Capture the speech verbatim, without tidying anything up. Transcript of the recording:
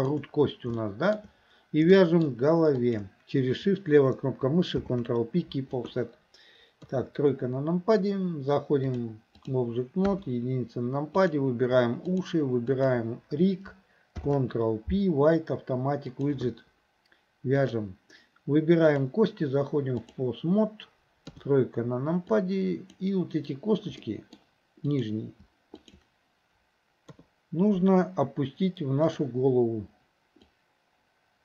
root кость у нас, да? И вяжем к голове. Через Shift, левая кнопка мыши, контрол пи, Keep Offset. Так, тройка на нампаде. Заходим в Object Mode, единица на нампаде. Выбираем уши, выбираем Rig, контрол пи, White, Automatic Widget. Вяжем. Выбираем кости, заходим в Pose Mode. Тройка на нампаде. И вот эти косточки нижние нужно опустить в нашу голову.